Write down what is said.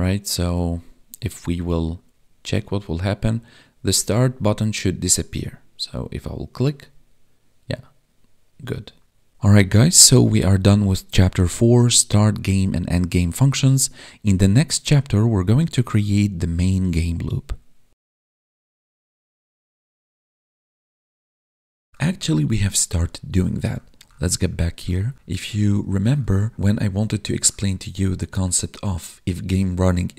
right? So if we will check what will happen, the start button should disappear. So if I will click, yeah, good. Alright guys, so we are done with chapter 4, start game and end game functions. In the next chapter, we're going to create the main game loop. Actually, we have started doing that. Let's get back here. If you remember, when I wanted to explain to you the concept of if game running